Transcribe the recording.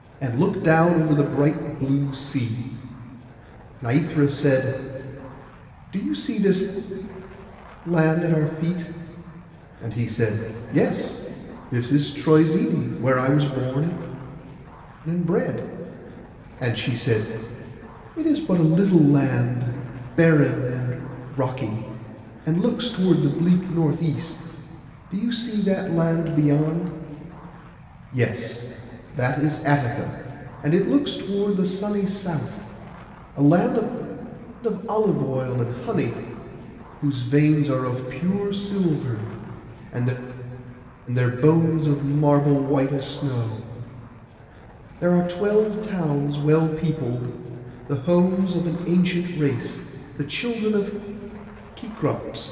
and looked down over the bright blue sea. Naithra said, "Do you see this land at our feet?" And he said, "Yes, this is Troezene, where I was born and bred." And she said, "It is but a little land, barren and rocky, and looks toward the bleak northeast. Do you see that land beyond?" "Yes, that is Attica, and it looks toward the sunny south, a land of olive oil and honey, whose veins are of pure silver, and their bones of marble white as snow. There are 12 towns well peopled, the homes of an ancient race, the children of Kekrops,